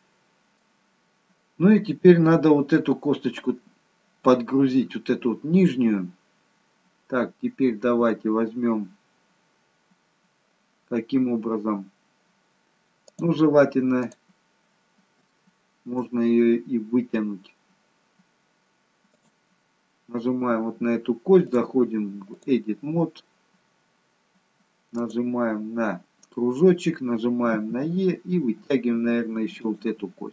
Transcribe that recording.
Ну и теперь надо вот эту косточку подгрузить, вот эту вот нижнюю. Так, теперь давайте возьмем таким образом. Ну, желательно можно ее и вытянуть. Нажимаем вот на эту кость, заходим в Edit Mode. Нажимаем на кружочек, нажимаем на E и вытягиваем, наверное, еще вот эту кость.